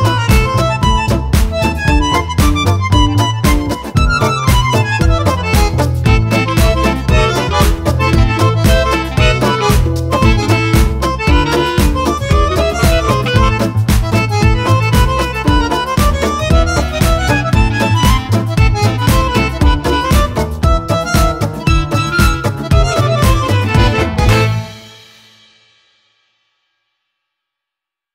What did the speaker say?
(no speech)